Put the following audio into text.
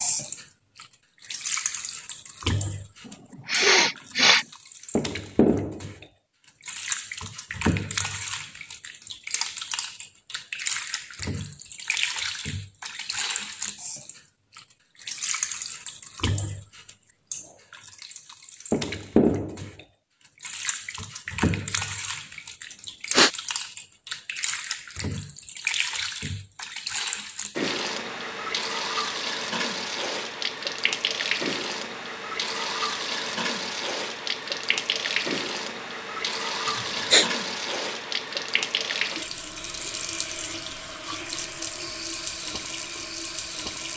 (no speech)